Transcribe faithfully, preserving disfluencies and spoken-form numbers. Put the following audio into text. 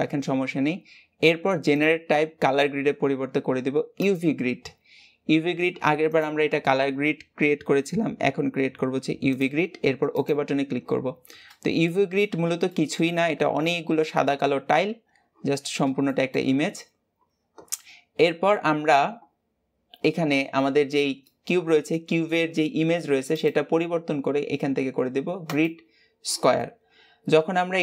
রাখেন, সমস্যা নেই। এরপর জেনারেট টাইপ কালার গ্রিডে পরিবর্তন করে দেব ইউভি গ্রিড। ইউভি গ্রিড আগের বার আমরা এটা কালার গ্রিড ক্রিয়েট করেছিলাম, এখন ক্রিয়েট করবো হচ্ছে ইউভি গ্রিড। এরপর ওকে বাটনে ক্লিক করব। তো ইউভি গ্রিড মূলত কিছুই না, এটা অনেকগুলো সাদা কালো টাইল, জাস্ট সম্পূর্ণটা একটা ইমেজ। এরপর আমরা এখানে আমাদের যেই কিউব রয়েছে, কিউবের যে ইমেজ রয়েছে সেটা পরিবর্তন করে এখান থেকে করে দেব গ্রিড স্কোয়ার। যখন আমরা